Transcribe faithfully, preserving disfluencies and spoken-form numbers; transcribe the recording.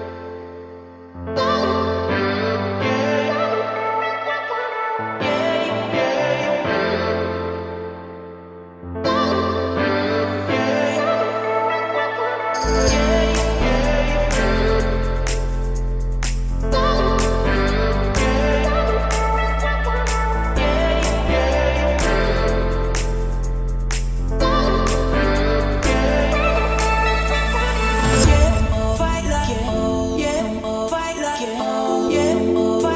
(no speech)